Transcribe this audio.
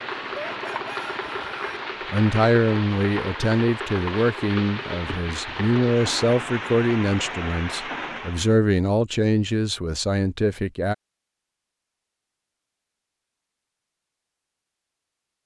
Untiringly attentive to the working of his numerous self-recording instruments, observing all changes with scientific